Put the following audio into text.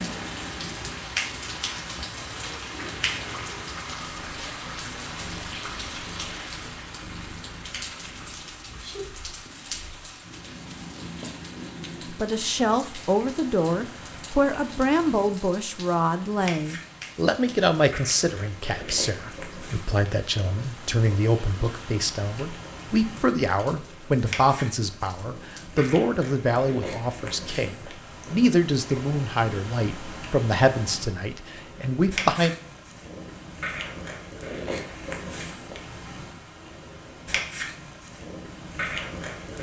but a shelf over the door where a bramble bush rod lay. "Let me get out my considering cap, sir," replied that gentleman, turning the open book face downward. "Weep for the hour when to Baffin's bower the Lord of the Valley with offers came. Neither does the moon hide her light from the heavens tonight, and weep behind..."